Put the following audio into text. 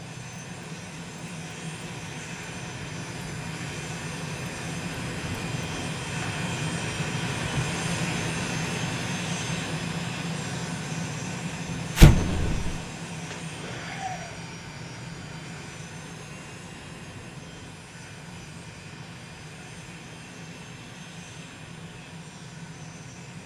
(no speech)